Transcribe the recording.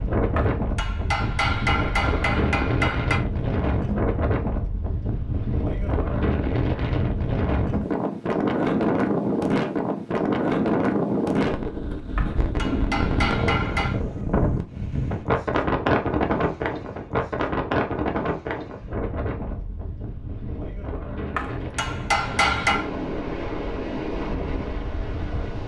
(no speech)